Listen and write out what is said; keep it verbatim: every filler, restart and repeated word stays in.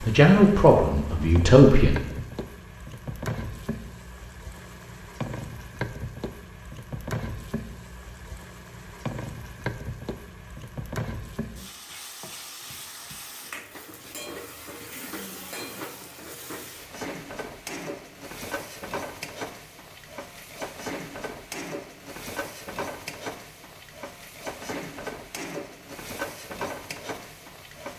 The general problem of utopian